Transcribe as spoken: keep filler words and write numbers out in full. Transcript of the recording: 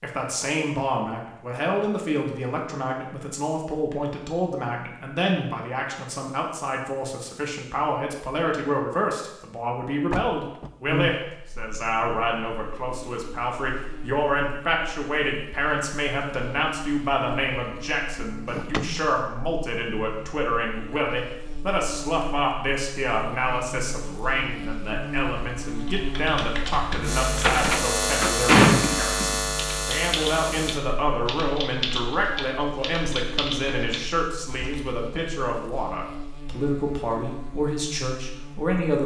If that same bar magnet were held in the field of the electromagnet with its north pole pointed toward the magnet, and then, by the action of some outside force of sufficient power, its polarity were reversed, the bar would be repelled. Willie, says Al, riding over close to his palfrey, your infatuated parents may have denounced you by the name of Jackson, but you sure molted into a twittering Willie. Let us slough off this here analysis of rain and the elements and get down to talking enough time to those parents. Ambled out into the other room, and directly Uncle Emsley comes in in his shirt sleeves with a pitcher of water. Political party, or his church, or any other